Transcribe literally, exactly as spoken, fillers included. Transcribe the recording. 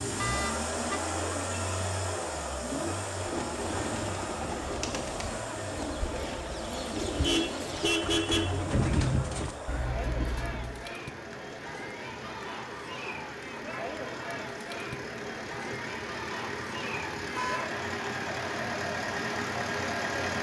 (no speech)